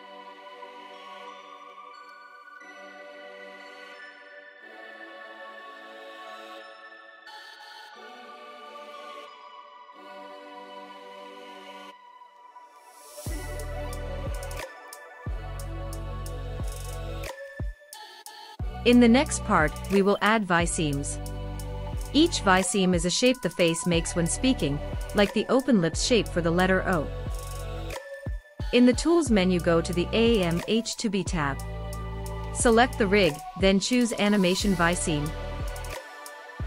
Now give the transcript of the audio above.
In the next part, we will add vi-seams. Each vi-seam is a shape the face makes when speaking, like the open lips shape for the letter O. In the Tools menu, go to the AMH2B tab. Select the rig, then choose Animation Vi-Seam.